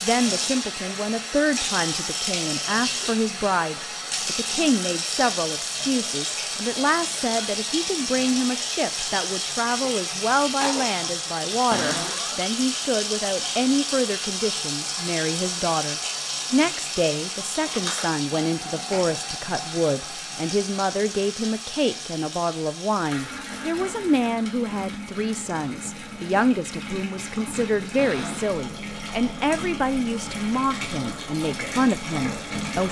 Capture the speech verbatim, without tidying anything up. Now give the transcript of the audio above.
Then the simpleton went a third time to the king and asked for his bride. But the king made several excuses, and at last said that if he could bring him a ship that would travel as well by land as by water, then he should, without any further conditions, marry his daughter. Next day the second son went into the forest to cut wood, and his mother gave him a cake and a bottle of wine. There was a man who had three sons, the youngest of whom was considered very silly, and everybody used to mock him and make fun of him. Oh,